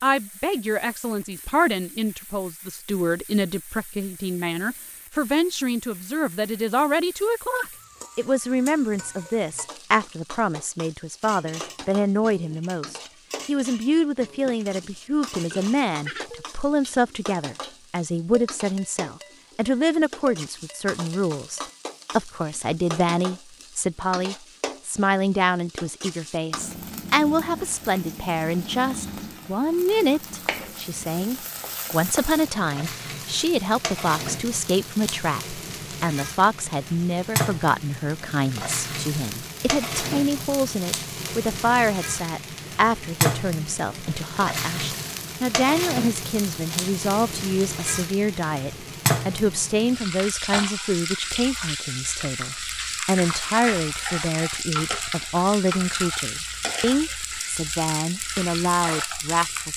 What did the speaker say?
"I beg your Excellency's pardon," interposed the steward in a deprecating manner, "for venturing to observe that it is already 2 o'clock." It was the remembrance of this, after the promise made to his father, that annoyed him the most. He was imbued with a feeling that it behooved him as a man to pull himself together, as he would have said himself, and to live in accordance with certain rules. "Of course I did, Vanny," said Polly, smiling down into his eager face. "And we'll have a splendid pair in just 1 minute," she sang. Once upon a time, she had helped the fox to escape from a trap, and the fox had never forgotten her kindness to him. It had tiny holes in it where the fire had sat after he had turned himself into hot ashes. Now Daniel and his kinsman had resolved to use a severe diet and to abstain from those kinds of food which came from the king's table, and entirely to forbear to eat of all living creatures. "King," said Van, in a loud, wrathful